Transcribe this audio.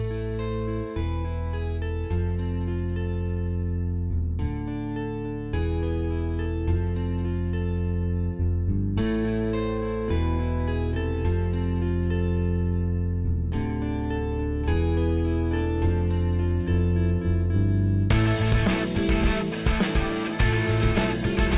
(no speech)